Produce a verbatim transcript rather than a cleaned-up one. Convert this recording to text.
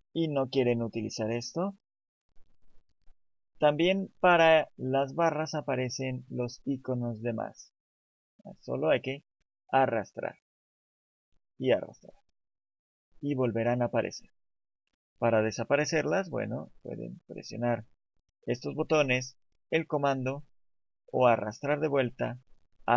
y no quieren utilizar esto. También para las barras aparecen los iconos de más. Solo hay que arrastrar y arrastrar y volverán a aparecer. Para desaparecerlas, bueno, pueden presionar estos botones, el comando o arrastrar de vuelta